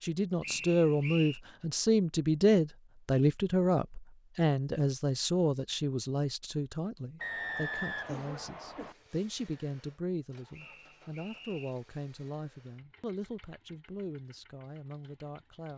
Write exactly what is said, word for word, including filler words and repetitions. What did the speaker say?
She did not stir or move, and seemed to be dead. They lifted her up, and as they saw that she was laced too tightly, they cut the laces. Then she began to breathe a little, and after a while came to life again. A little patch of blue in the sky among the dark clouds.